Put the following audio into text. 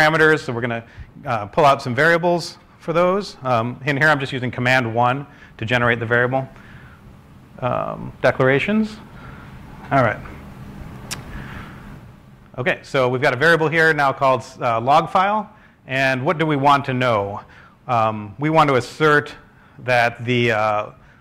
parameters, so we're going to pull out some variables for those. In here I'm just using command 1 to generate the variable declarations. All right. Okay, so we've got a variable here now called log file, and what do we want to know? We want to assert that the